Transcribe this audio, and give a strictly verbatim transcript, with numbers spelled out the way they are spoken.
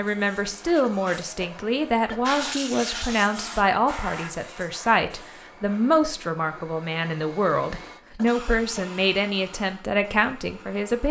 I remember still more distinctly that while he was pronounced by all parties at first sight the most remarkable man in the world, no person made any attempt at accounting for his opinion.